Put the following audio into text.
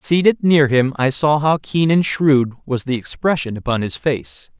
Seated near him, I saw how keen and shrewd was the expression upon his face.